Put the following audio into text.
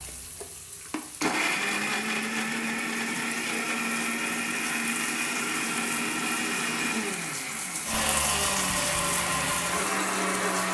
(no speech)